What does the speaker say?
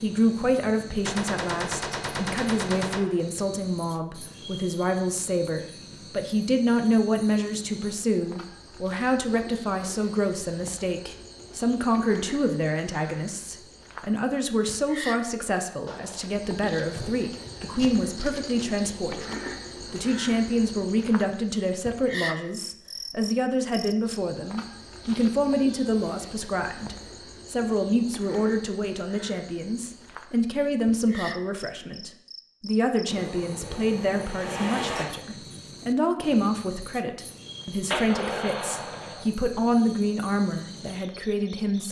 He grew quite out of patience at last, and cut his way through the insulting mob with his rival's saber, but he did not know what measures to pursue, or how to rectify so gross a mistake. Some conquered 2 of their antagonists, and others were so far successful as to get the better of 3. The queen was perfectly transported. The 2 champions were reconducted to their separate lodges, as the others had been before them, in conformity to the laws prescribed. Several mutes were ordered to wait on the champions, and carry them some proper refreshment. The other champions played their parts much better, and all came off with credit. In his frantic fits, he put on the green armor that had created him